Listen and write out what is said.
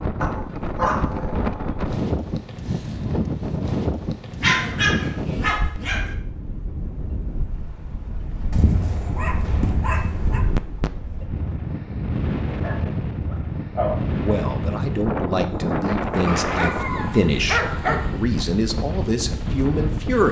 Well, that I don't like to leave things half finished. What reason is all this fume and fury?